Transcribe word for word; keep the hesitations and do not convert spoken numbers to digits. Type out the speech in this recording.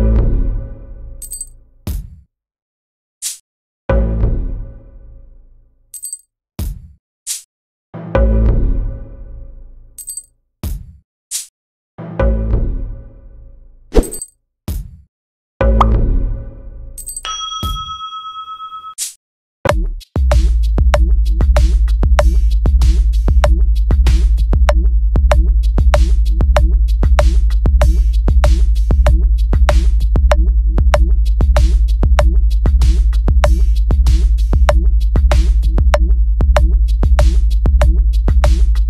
(no speech)